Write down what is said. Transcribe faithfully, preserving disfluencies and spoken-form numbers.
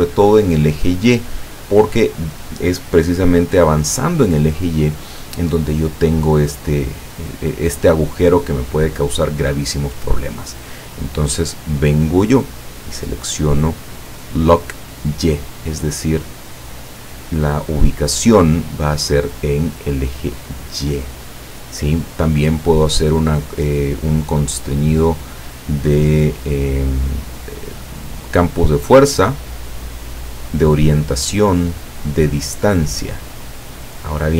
sobre todo en el eje Y, porque es precisamente avanzando en el eje Y en donde yo tengo este, este agujero que me puede causar gravísimos problemas. Entonces vengo yo y selecciono Lock Y, es decir, la ubicación va a ser en el eje Y. ¿Sí? También puedo hacer una, eh, un constreñido de eh, campos de fuerza, de orientación, de distancia. Ahora bien,